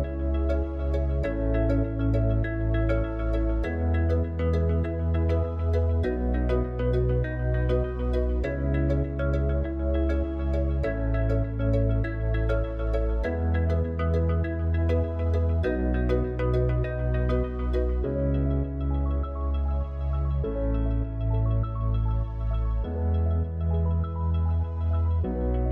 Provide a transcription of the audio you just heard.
(no speech)